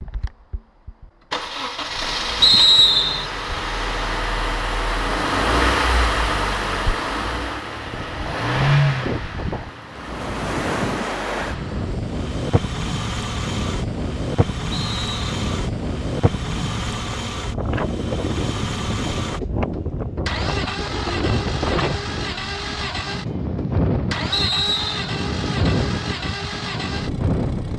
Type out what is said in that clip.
(no speech)